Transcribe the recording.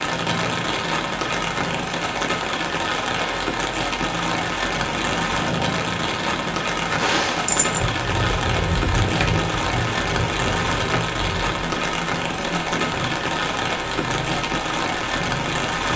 (no speech)